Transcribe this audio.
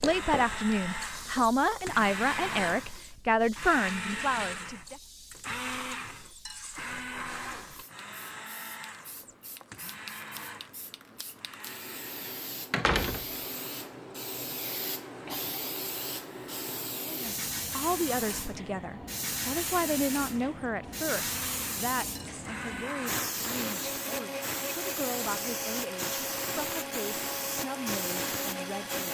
Late that afternoon, Helma and Ivra and Eric gathered ferns and flowers to all the others put together. That is why they did not know her at first. That and her very strange face. For the girl about her own age, freckled face, snub nose, and red hair.